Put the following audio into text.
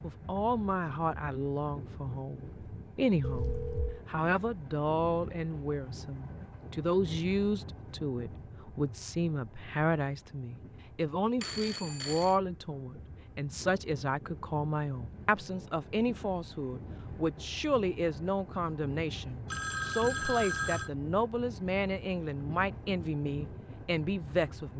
With all my heart I long for home, any home, however dull and wearisome to those used to it, would seem a paradise to me, if only free from broil and torment, and such as I could call my own. Absence of any falsehood, which surely is no condemnation, so placed that the noblest man in England might envy me and be vexed with me.